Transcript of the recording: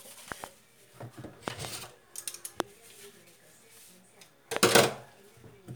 (no speech)